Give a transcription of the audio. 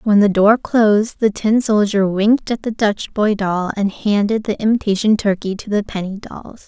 When the door closed, the tin soldier winked at the Dutch boy doll and handed the imitation turkey to the penny dolls.